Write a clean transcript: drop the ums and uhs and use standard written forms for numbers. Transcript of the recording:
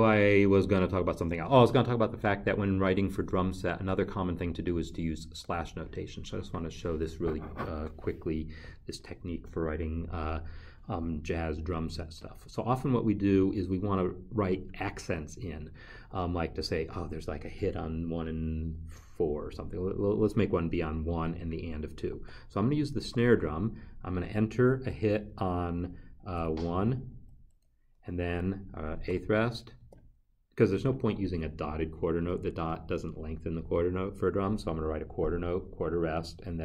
I was going to talk about something else. Oh, I was going to talk about the fact that when writing for drum set, another common thing to do is to use slash notation. So I just want to show this really quickly, this technique for writing jazz drum set stuff. So often what we do is we want to write accents in, like to say, oh, there's like a hit on 1 and 4 or something. Let's make one be on 1 and the and of 2. So I'm going to use the snare drum. I'm going to enter a hit on 1 and then 8th rest, because there's no point using a dotted quarter note. The dot doesn't lengthen the quarter note for a drum, so I'm going to write a quarter note, quarter rest, and then